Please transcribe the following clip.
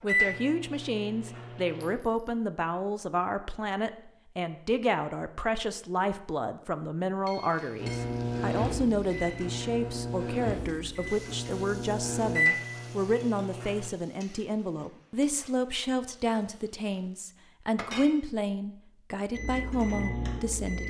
With their huge machines, they rip open the bowels of our planet and dig out our precious lifeblood from the mineral arteries. I also noted that these shapes or characters, of which there were just 7, were written on the face of an empty envelope. This slope shelved down to the Thames, and Gwynplaine, guided by Homo, descended